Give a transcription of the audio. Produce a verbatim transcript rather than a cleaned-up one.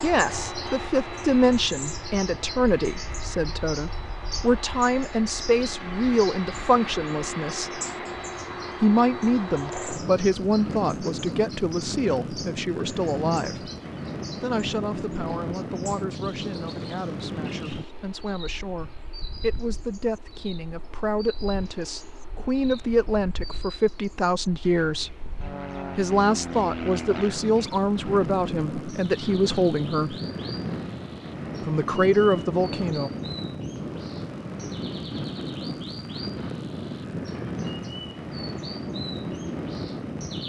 Yes, the fifth dimension and eternity, said Tota, were time and space reel into functionlessness. He might need them, but his one thought was to get to Lucille if she were still alive. Then I shut off the power and let the waters rush in over the Atom Smasher, and swam ashore. It was the death keening of proud Atlantis, queen of the Atlantic for fifty thousand years. His last thought was that Lucille's arms were about him, and that he was holding her. From the crater of the volcano.